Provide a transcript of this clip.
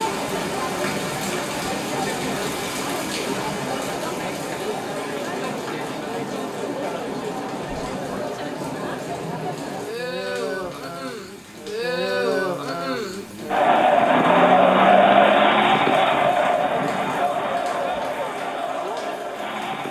(no speech)